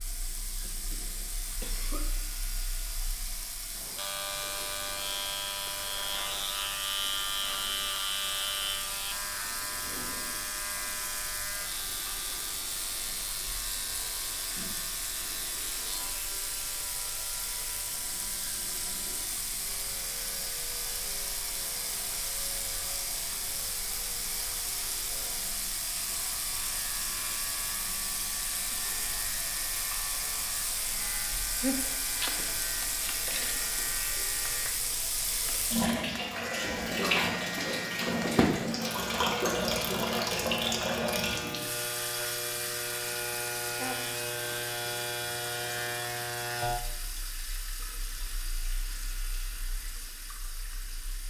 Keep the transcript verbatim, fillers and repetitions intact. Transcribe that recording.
(no speech)